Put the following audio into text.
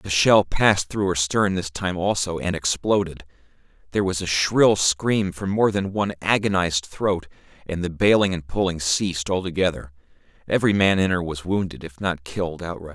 The shell passed through her stern this time also and exploded. There was a shrill scream from more than one agonized throat, and the bailing and pulling ceased altogether. Every man in her was wounded, if not killed outright.